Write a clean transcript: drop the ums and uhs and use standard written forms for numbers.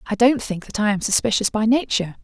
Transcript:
I don't think that I am suspicious by nature.